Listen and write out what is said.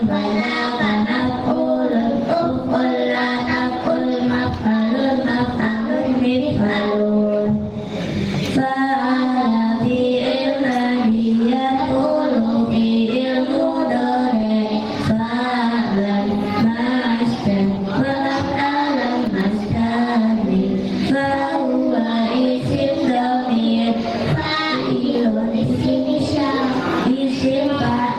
(no speech)